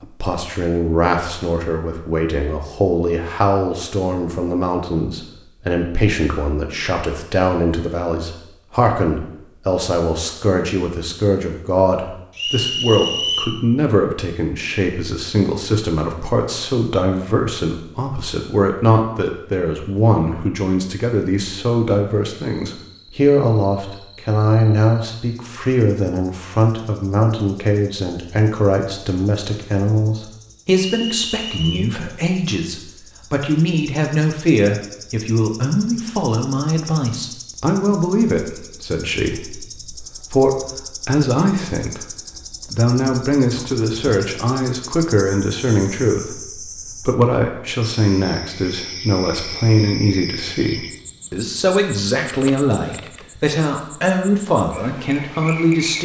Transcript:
A posturing wrath-snorter with waiting, a holy howl-storm from the mountains, an impatient one that shouteth down into the valleys. Hearken, else I will scourge you with the scourge of God. This world could never have taken shape as a single system out of parts so diverse and opposite, were it not that there is one who joins together these so diverse things. Here aloft can I now speak freer than in front of mountain caves and anchorites' domestic animals. He has been expecting you for ages, but you need have no fear if you will only follow my advice. I well believe it, said she, for, as I think, thou now bringest to the search eyes quicker in discerning truth. But what I shall say next is no less plain and easy to see. So exactly alike that our own father cannot hardly distinguish